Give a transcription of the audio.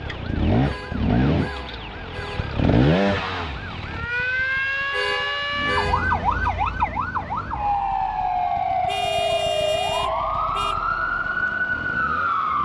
(no speech)